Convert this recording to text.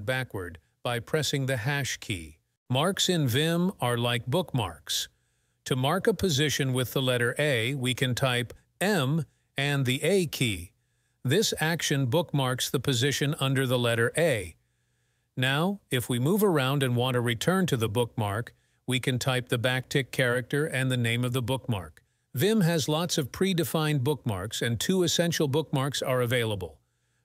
backward by pressing the hash key. Marks in Vim are like bookmarks. To mark a position with the letter A, we can type M and the A key. This action bookmarks the position under the letter A. Now, if we move around and want to return to the bookmark, we can type the backtick character and the name of the bookmark. Vim has lots of predefined bookmarks, and 2 essential bookmarks are available.